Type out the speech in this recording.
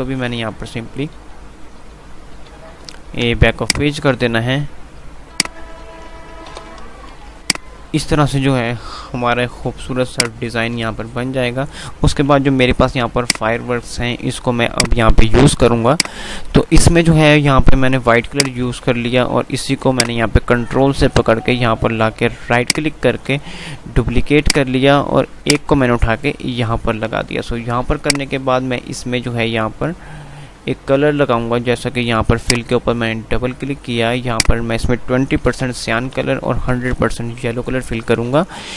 तो भी मैंने यहाँ पर सिंपली ये बैक ऑफ पेज कर देना है। इस तरह से जो है हमारा खूबसूरत सा डिज़ाइन यहाँ पर बन जाएगा। उसके बाद जो मेरे पास यहाँ पर फायरवर्क्स हैं इसको मैं अब यहाँ पे यूज़ करूँगा। तो इसमें जो है यहाँ पे मैंने वाइट कलर यूज़ कर लिया और इसी को मैंने यहाँ पे कंट्रोल से पकड़ के यहाँ पर ला के राइट क्लिक करके डुप्लिकेट कर लिया और एक को मैंने उठा के यहाँ पर लगा दिया। सो यहाँ पर करने के बाद मैं इसमें जो है यहाँ पर एक कलर लगाऊंगा। जैसा कि यहाँ पर फिल के ऊपर मैंने डबल क्लिक किया, यहाँ पर मैं इसमें 20% सियान कलर और 100% येलो कलर फिल करूँगा।